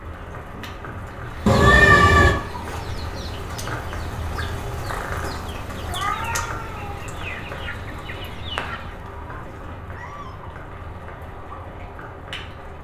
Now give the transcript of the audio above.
(no speech)